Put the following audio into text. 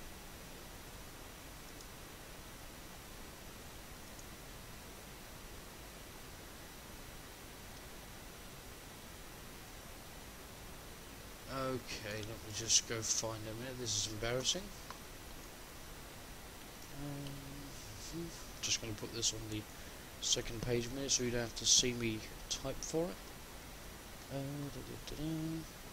Okay, let me just go find a minute. This is embarrassing. Just going to put this on the second page a minute so you don't have to see me type for it.